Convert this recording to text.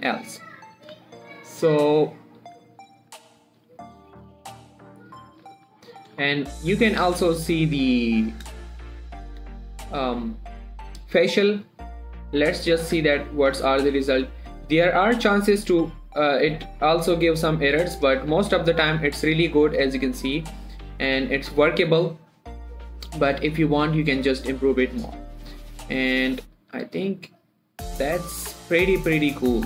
else. So, and you can also see the facial. Let's just see that what are the result. There are chances to it also gives some errors, but most of the time it's really good, as you can see, and it's workable. But if you want, you can just improve it more. And I think that's pretty cool.